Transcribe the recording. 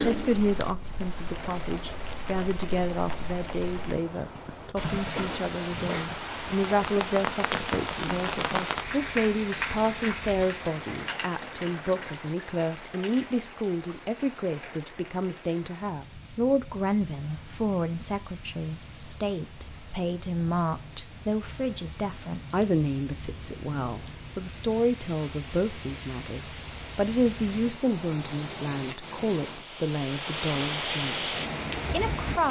Tess could hear the occupants of the cottage, gathered together after their day's labour, talking to each other within, and the rattle of their supper plates was also heard. This lady was passing fair of body, apt in book as any clerk, and neatly schooled in every grace that it becometh dame to have. Lord Grenville, Foreign Secretary, State, paid him marked, though frigid deference. Either name befits it well, for the story tells of both these matters, but it is the use and wont in this land to call it the lay of the Dolorous Knight. In a crowd